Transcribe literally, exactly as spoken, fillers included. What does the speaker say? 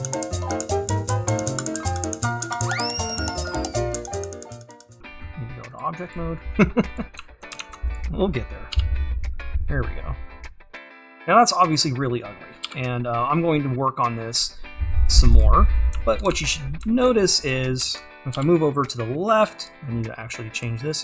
Need to go to object mode. We'll get there. There we go. Now that's obviously really ugly, and uh, I'm going to work on this some more. But what you should notice is, if I move over to the left, I need to actually change this